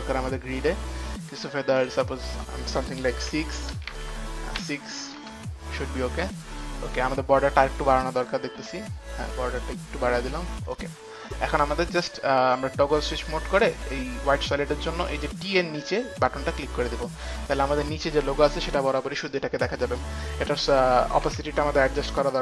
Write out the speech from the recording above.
করা আমাদের গ্রিডে কিছু feather, suppose something like 6 should be ওকে। ওকে, আমাদের বর্ডারটা একটু বাড়ানো দরকার দেখতেছি। হ্যাঁ, বর্ডারটা একটু বাড়ায় দিলাম। ওকে, এখন আমাদের জাস্ট আমরা টগল সুইচ মোড করে এই হোয়াইট সলিডের জন্য এই যে টি এর নিচে বাটনটা ক্লিক করে দেবো, তাহলে আমাদের নিচে যে লোগো আছে সেটা বরাবরই শুধু এটাকে দেখা যাবে। এটার অপাসিটিটা আমাদের অ্যাডজাস্ট করা